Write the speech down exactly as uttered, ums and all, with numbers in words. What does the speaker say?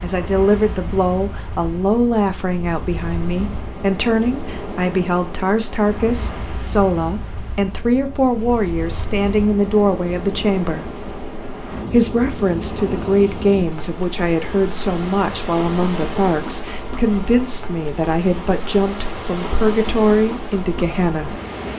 As I delivered the blow, a low laugh rang out behind me, and turning, I beheld Tars Tarkas, Sola, and three or four warriors standing in the doorway of the chamber. His reference to the great games of which I had heard so much while among the Tharks convinced me that I had but jumped from purgatory into Gehenna.